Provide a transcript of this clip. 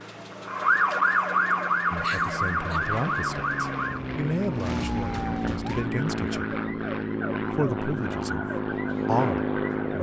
At the same time throughout the states, we may oblige who are interested against each other, for the privileges of our